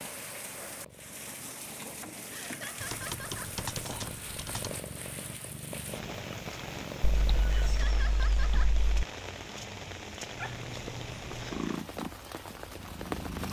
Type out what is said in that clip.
(no speech)